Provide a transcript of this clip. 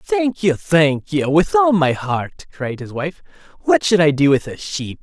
Thank you, with all my heart," cried his wife. "What should I do with a sheep?